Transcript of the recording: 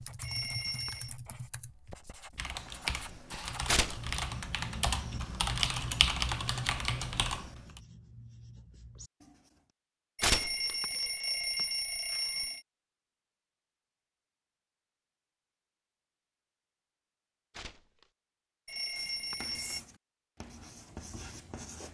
(no speech)